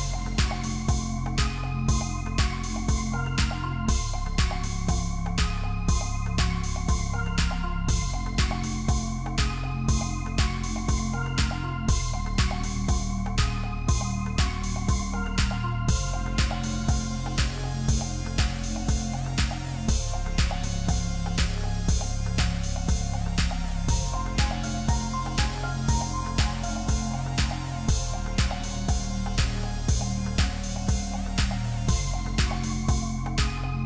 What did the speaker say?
(no speech)